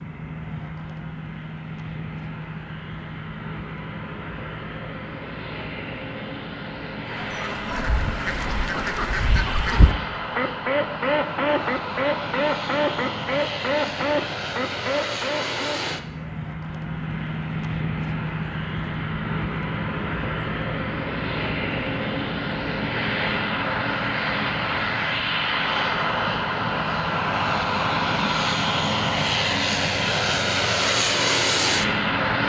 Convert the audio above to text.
(no speech)